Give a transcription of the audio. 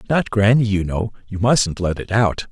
Not Granny, you know. You mustn't let it out.